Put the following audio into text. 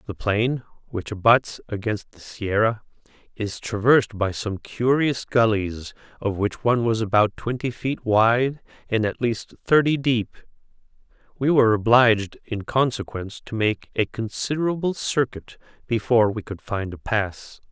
The plain, which abuts against the Sierra, is traversed by some curious gullies, of which one was about 20 feet wide and at least 30 deep. We were obliged, in consequence, to make a considerable circuit before we could find a pass.